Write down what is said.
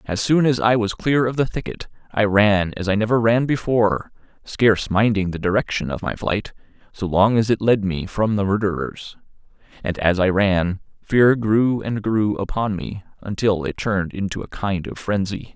As soon as I was clear of the thicket, I ran as I never ran before, scarce minding the direction of my flight, so long as it led me from the murderers. And as I ran, fear grew and grew upon me, until it turned into a kind of frenzy.